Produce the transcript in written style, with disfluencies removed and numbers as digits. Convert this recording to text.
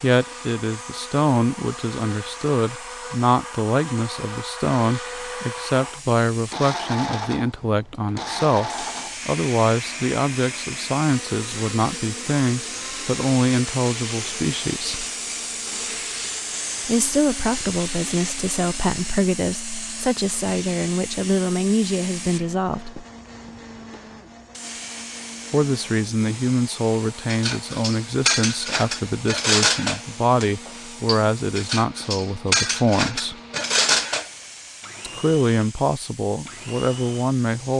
Yet it is the stone which is understood, not the likeness of the stone, except by a reflection of the intellect on itself. Otherwise, the objects of sciences would not be things, but only intelligible species. It is still a profitable business to sell patent purgatives, such as cider in which a little magnesia has been dissolved. For this reason, the human soul retains its own existence after the dissolution of the body, whereas it is not so with other forms. Clearly impossible, whatever one may hold